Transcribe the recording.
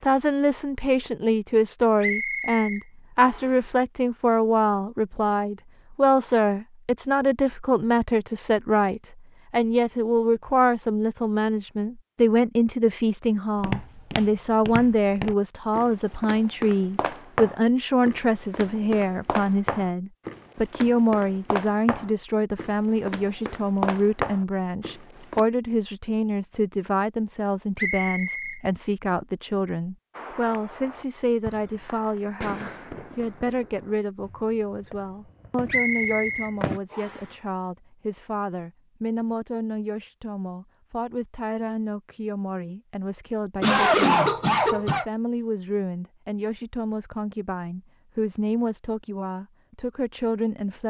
Tarzan listened patiently to his story, and, after reflecting for a while, replied, "Well, sir, it's not a difficult matter to set right, and yet it will require some little management." They went into the feasting hall, and they saw one there who was tall as a pine tree, with unshorn tresses of hair upon his head. But Kiyomori, desiring to destroy the family of Yoshitomo root and branch, ordered his retainers to divide themselves into bands and seek out the children. "Well, since you say that I defile your house, you had better get rid of Okoyo as well." Minamoto no Yoritomo was yet a child. His father, Minamoto no Yoshitomo, fought with Taira no Kiyomori and was killed by Tokiwa, so his family was ruined, and Yoshitomo's concubine, whose name was Tokiwa, took her children and fled